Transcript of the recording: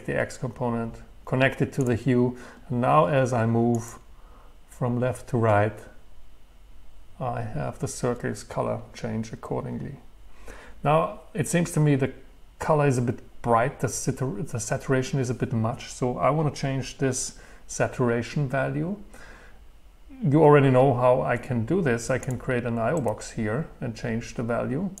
the X component, connect it to the hue. And now as I move from left to right, I have the circle's color change accordingly. Now it seems to me the color is a bit bright, the saturation is a bit much, so I want to change this saturation value. You already know how I can do this. I can create an IO box here and change the value.